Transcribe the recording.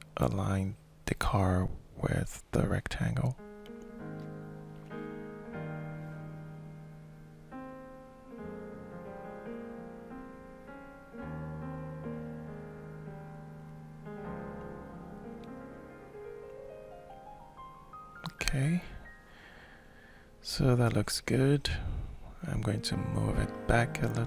align the car with the rectangle. Okay, so that looks good. I'm going to move it back a little.